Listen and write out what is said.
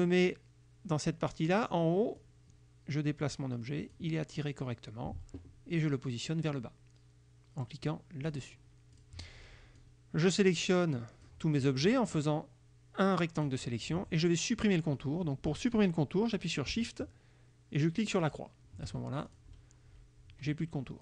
Je me mets dans cette partie-là, en haut, je déplace mon objet, il est attiré correctement, et je le positionne vers le bas, en cliquant là-dessus. Je sélectionne tous mes objets en faisant un rectangle de sélection, et je vais supprimer le contour. Donc pour supprimer le contour, j'appuie sur Shift, et je clique sur la croix. À ce moment-là, j'ai plus de contour.